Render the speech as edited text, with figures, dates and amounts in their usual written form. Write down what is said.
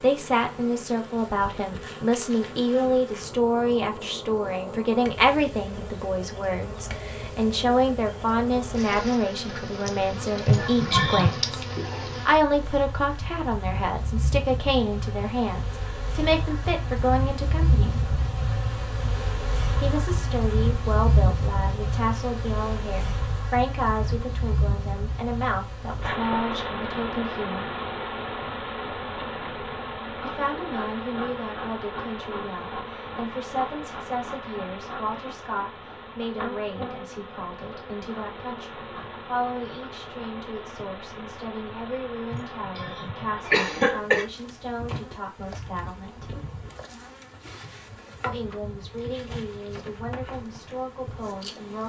They sat in a circle about him, listening eagerly to story after story, forgetting everything but the boy's words, and showing their fondness and admiration for the romancer in each glance. I only put a cocked hat on their heads and stick a cane into their hands, to make them fit for going into company. He was a sturdy, well-built lad with tousled yellow hair, frank eyes with a twinkle in them, and a mouth that was large and betokened humor. I found a man who knew that rugged country well, and for 7 successive years Walter Scott made a raid, as he called it, into that country, following each stream to its source, and studying every ruined tower and castle from foundation stone to topmost battlement. England was reading eagerly the wonderful historical poems and